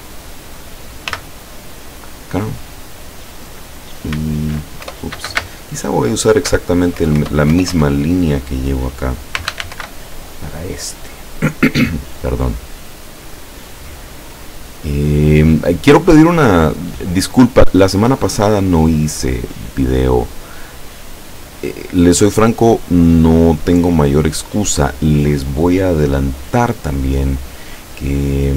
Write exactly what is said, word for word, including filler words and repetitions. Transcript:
Acá. Y, ups, quizá voy a usar exactamente el, la misma línea que llevo acá para este. Perdón. Eh, quiero pedir una disculpa. La semana pasada no hice video. Eh, les soy franco, no tengo mayor excusa. Les voy a adelantar también que